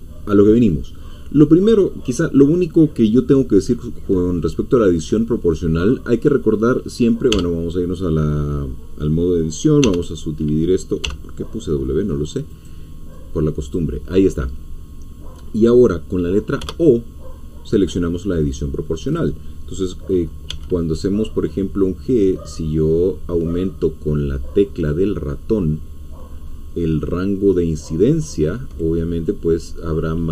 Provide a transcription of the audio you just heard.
a lo que venimos. Lo primero, quizá lo único que yo tengo que decir con respecto a la edición proporcional, hay que recordar siempre, bueno, vamos a irnos al modo de edición, vamos a subdividir esto. ¿Por qué puse W? No lo sé, por la costumbre. Ahí está. Y ahora con la letra O seleccionamos la edición proporcional. Entonces cuando hacemos por ejemplo un G, si yo aumento con la tecla del ratón el rango de incidencia, obviamente pues habrá más